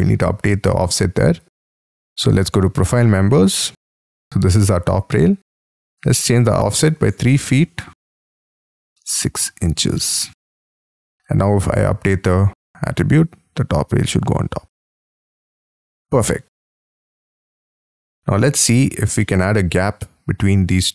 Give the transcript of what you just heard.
We need to update the offset there. So let's go to profile members. So this is our top rail. Let's change the offset by 3 feet 6 inches. And now if I update the attribute, the top rail should go on top. Perfect. Now let's see if we can add a gap between these